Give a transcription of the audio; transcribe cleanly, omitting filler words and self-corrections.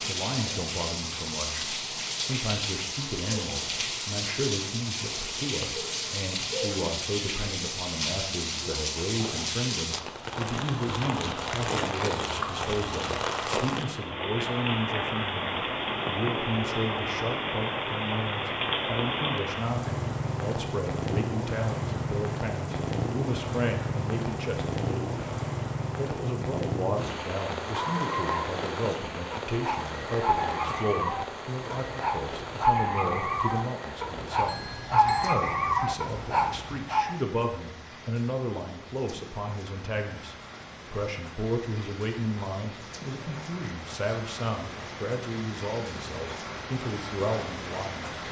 The lions don't bother me so much. Sometimes they're stupid animals, and I'm sure they can to us, and who are so dependent upon the masses that have raised and trained them, would be easily handled, possibly disposed of. Speaking to the voice of an angel from heaven, the European soldiers' sharp-barked comrades had an English novel, bed spray, raking talons and billow tramps, move a spring, a naked-chested page. But it was above water valley. The syndicators had developed a reputation as carpenters exploring the Arctic coast from the north to the mountains on the south. As he fell, he saw a black streak shoot above him, and another line close upon his antagonist. The impression bore to his awakening mind was a confusion of savage sounds which gradually resolved themselves into the growling of lions.